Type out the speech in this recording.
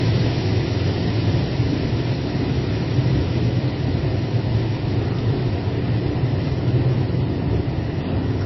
(no speech)